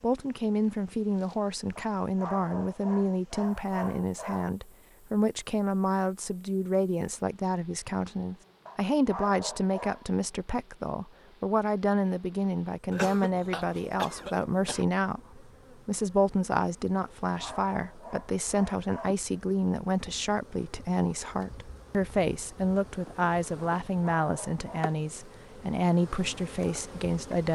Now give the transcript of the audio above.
Bolton came in from feeding the horse and cow in the barn with a mealy tin pan in his hand, from which came a mild, subdued radiance like that of his countenance. "I hain't obliged to make up to Mr. Peck, though, for what I done in the beginning by condemning everybody else without mercy now." Mrs. Bolton's eyes did not flash fire, but they sent out an icy gleam that went as sharply to Annie's heart. Her face, and looked with eyes of laughing malice into Annie's, and Annie pushed her face against Idella.